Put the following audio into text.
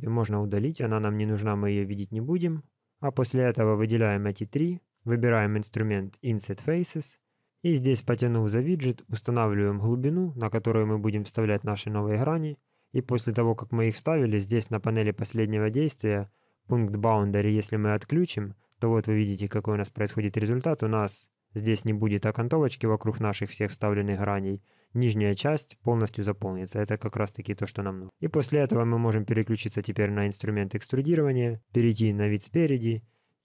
Ее можно удалить, она нам не нужна, мы ее видеть не будем. А после этого выделяем эти 3, выбираем инструмент Inset Faces. И здесь, потянув за виджет, устанавливаем глубину, на которую мы будем вставлять наши новые грани. И после того, как мы их вставили, здесь на панели последнего действия, пункт Boundary, если мы отключим, то вот вы видите, какой у нас происходит результат. У нас здесь не будет окантовочки вокруг наших всех вставленных граней. Нижняя часть полностью заполнится. Это как раз таки то, что нам нужно. И после этого мы можем переключиться теперь на инструмент экструдирования, перейти на вид спереди